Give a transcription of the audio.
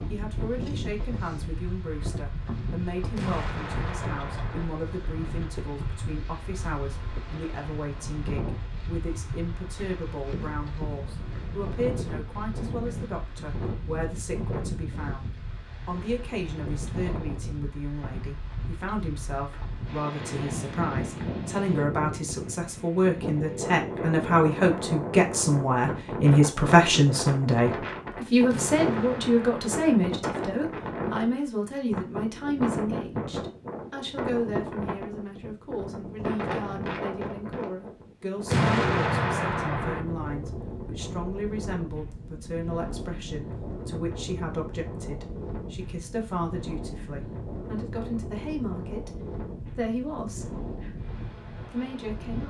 He had hurriedly shaken hands with young Brewster and made him welcome to his house in one of the brief intervals between office hours and the ever-waiting gig, with its imperturbable brown horse, who appeared to know quite as well as the doctor where the sick were to be found. On the occasion of his third meeting with the young lady, he found himself, rather to his surprise, telling her about his successful work in the tech and of how he hoped to get somewhere in his profession someday. If you have said what you have got to say, Major Tifto, I may as well tell you that my time is engaged. I shall go there from here as a matter of course and relieve guard with Lady Glencora. Girls' smiling lips were set in firm lines, which strongly resembled the paternal expression to which she had objected. She kissed her father dutifully, and had got into the Haymarket. There he was. The Major came